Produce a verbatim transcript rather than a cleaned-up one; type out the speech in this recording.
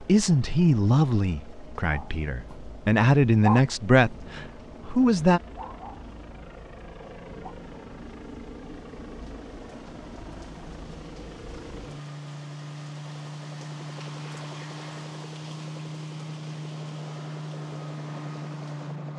"Isn't he lovely?" cried Peter, and added in the next breath, "Who is that?"